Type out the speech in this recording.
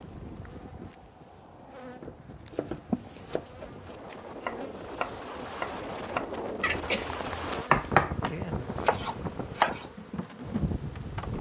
(no speech)